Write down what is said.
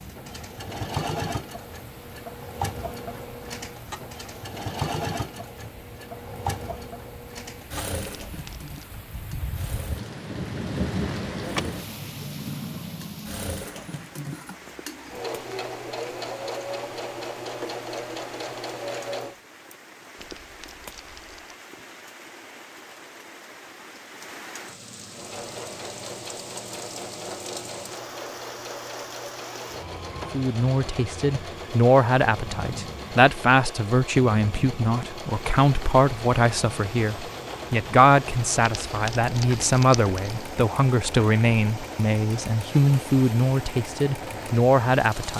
Food nor tasted, nor had appetite. That fast to virtue I impute not, or count part of what I suffer here. Yet God can satisfy that need some other way, though hunger still remain. Maize and human food nor tasted, nor had appetite.